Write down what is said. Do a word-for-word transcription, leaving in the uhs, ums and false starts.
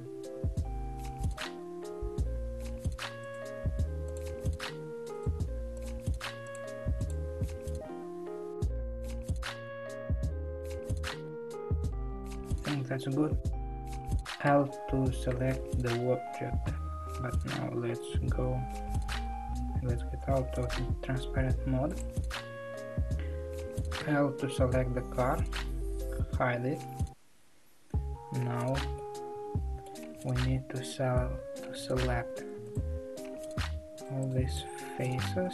I think that's good. Help to select the object. But now let's go. Let's get out of the transparent mode. Help to select the car. Hide it. Now we need to, sell, to select all these faces.